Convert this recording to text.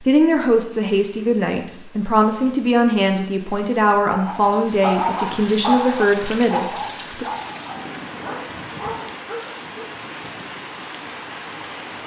Bidding their hosts a hasty good night, and promising to be on hand at the appointed hour on the following day if the condition of the herd permitted,